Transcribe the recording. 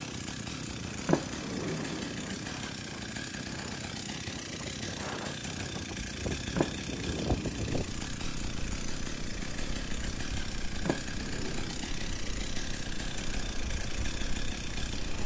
(no speech)